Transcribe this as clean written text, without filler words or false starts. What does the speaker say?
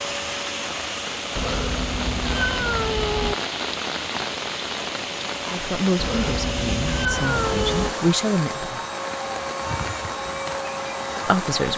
I've got loads of videos of you. It's not urgent. We shall remember. Officers